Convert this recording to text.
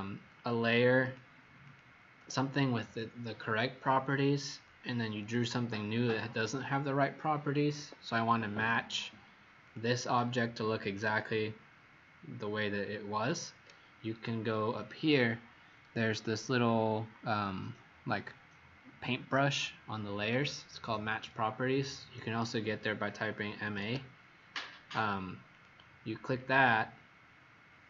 a layer, something with the correct properties, and then you drew something new that doesn't have the right properties. So I want to match this object to look exactly the way that it was. You can go up here, there's this little like paintbrush on the layers. It's called match properties. You can also get there by typing MA. You click that,